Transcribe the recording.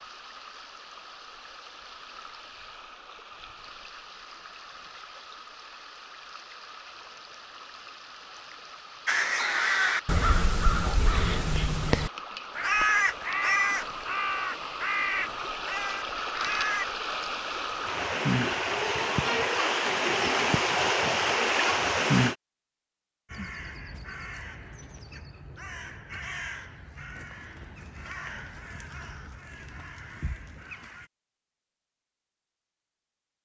(no speech)